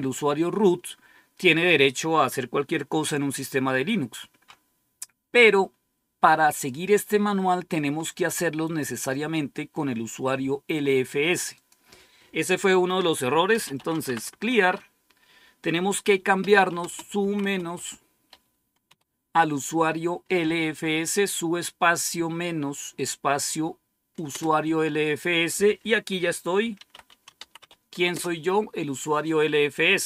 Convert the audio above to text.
el usuario root tiene derecho a hacer cualquier cosa en un sistema de Linux. Pero para seguir este manual tenemos que hacerlo necesariamente con el usuario LFS. Ese fue uno de los errores. Entonces, clear, tenemos que cambiarnos su menos al usuario LFS, su espacio menos espacio usuario LFS. Y aquí ya estoy. ¿Quién soy yo? El usuario LFS.